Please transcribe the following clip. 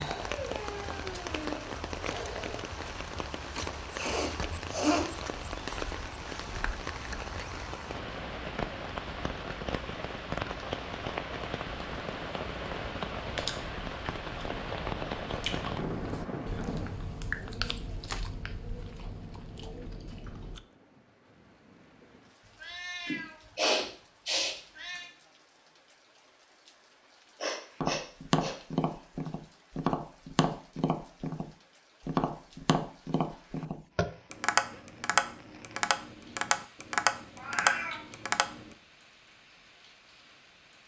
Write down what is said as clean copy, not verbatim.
(no speech)